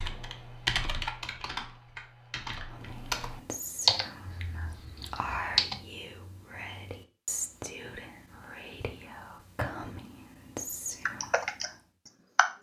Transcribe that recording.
Are you ready? Student Radio coming soon.